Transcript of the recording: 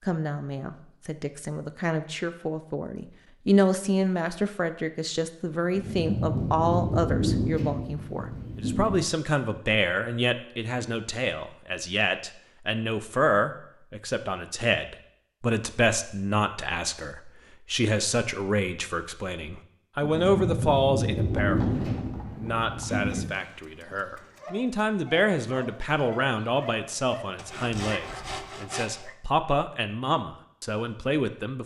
"Come now, ma'am," said Dixon with a kind of cheerful authority. "You know, seeing Master Frederick is just the very thing of all others you're longing for." "It is probably some kind of a bear, and yet it has no tail, as yet, and no fur, except on its head. But it's best not to ask her. She has such a rage for explaining." I went over the falls in a barrel. Not satisfactory to her. Meantime, the bear has learned to paddle round all by itself on its hind legs, and says "Papa" and "Mama," so and play with them